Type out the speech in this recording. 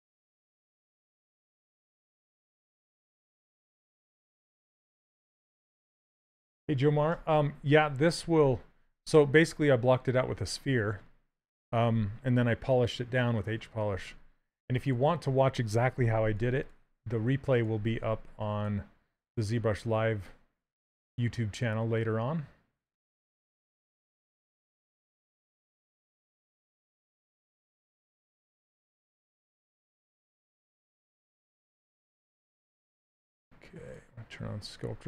Hey, Jomar. Yeah, this will... So basically I blocked it out with a sphere. And then I polished it down with H-polish. And if you want to watch exactly how I did it, the replay will be up on the ZBrush Live YouTube channel later on. Okay, I'll turn on Sculptor.